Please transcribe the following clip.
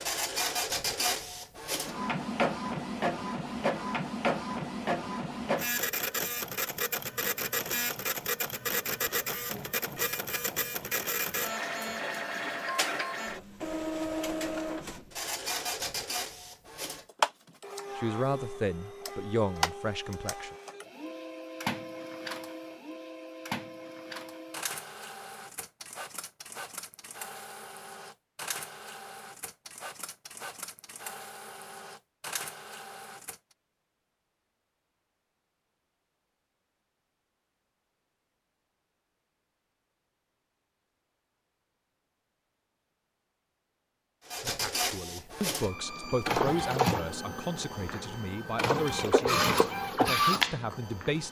She was rather thin, but young and fresh complexion. These books, both prose and verse, are consecrated to me by other associations, and I hate to have them debased